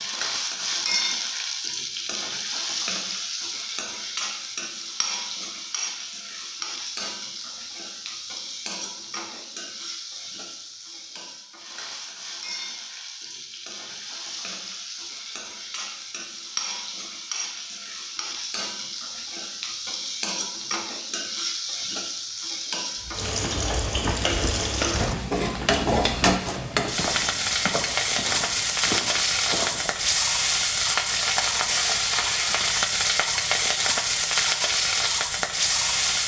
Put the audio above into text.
(no speech)